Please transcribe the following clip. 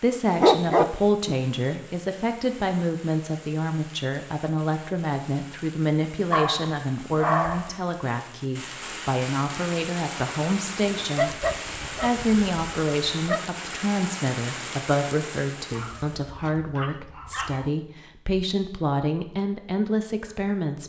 This action of the pole changer is effected by movements of the armature of an electromagnet through the manipulation of an ordinary telegraph key by an operator at the home station, as in the operation of the transmitter above referred to. The amount of hard work, study, patient plodding, and endless experiments